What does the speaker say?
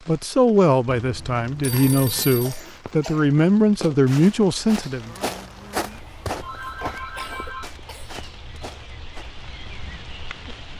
But so well by this time did he know Sue that the remembrance of their mutual sensitiveness